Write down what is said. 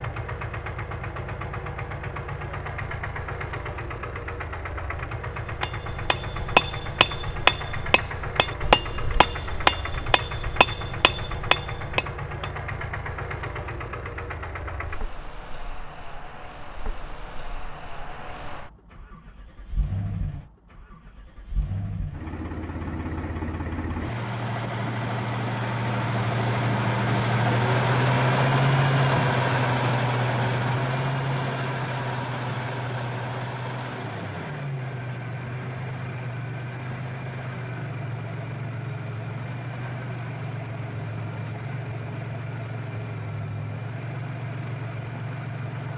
(no speech)